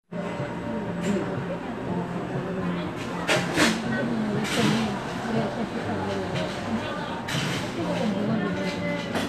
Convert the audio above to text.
(no speech)